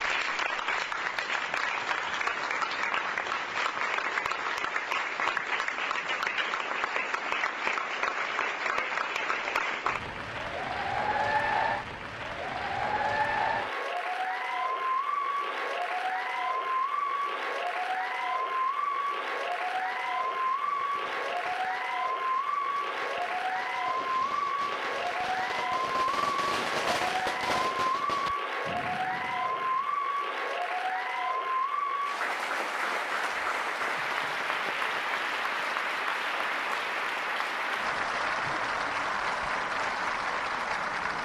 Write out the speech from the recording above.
(no speech)